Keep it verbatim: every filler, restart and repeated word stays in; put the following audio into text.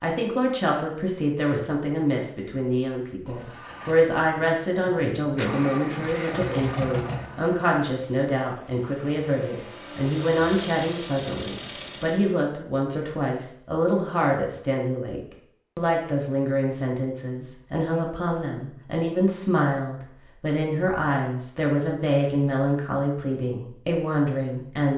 I think Lord Chelford perceived there was something amiss between the young people, for his eye rested on Rachel with a momentary look of inquiry, unconscious, no doubt, and quickly averted, and he went on chatting pleasantly. But he looked, once or twice, a little hard at Stanley Lake. He liked those lingering sentences, and hung upon them, and even smiled; but in her eyes there was a vague and melancholy pleading, a wandering and